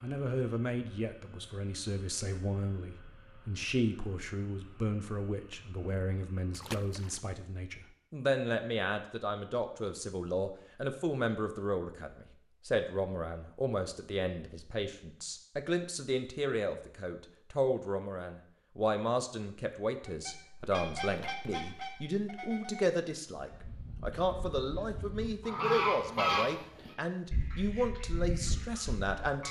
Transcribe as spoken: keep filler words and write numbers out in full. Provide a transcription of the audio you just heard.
I never heard of a maid yet that was for any service save one only, and she, poor shrew, was burned for a witch and the wearing of men's clothes in spite of nature. Then let me add that I'm a doctor of civil law and a full member of the Royal Academy, said Romoran, almost at the end of his patience. A glimpse of the interior of the coat told Romoran why Marsden kept waiters at arm's length. You didn't altogether dislike. I can't for the life of me think what it was, by the way, and you want to lay stress on that and